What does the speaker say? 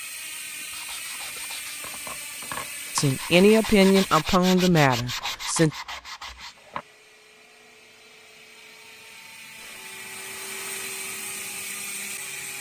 Any opinion upon the matter, since